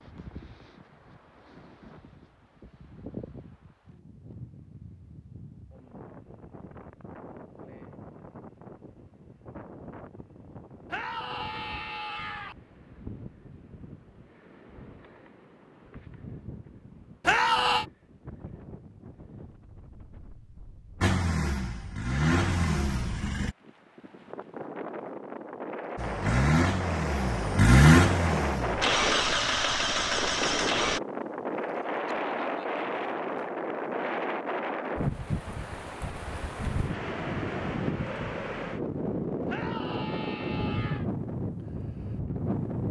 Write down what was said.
(no speech)